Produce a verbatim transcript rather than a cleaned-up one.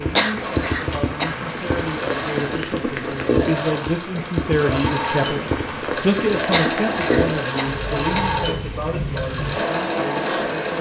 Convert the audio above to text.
Today we're talking about the insincerity of great official figures is that this insincerity is capitalist. Just from a skeptic's point of view, believing that the crowd at large is unfazed by